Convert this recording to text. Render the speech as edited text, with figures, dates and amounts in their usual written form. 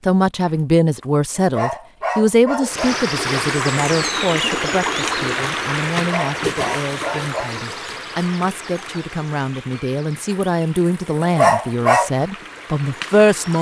Though much having been, as it were, settled, he was able to speak of his visit as a matter of course at the breakfast table on the morning after the Earl's dinner party. "I must get you to come round with me, Dale, and see what I am doing to the land," the Earl said. "From the first moment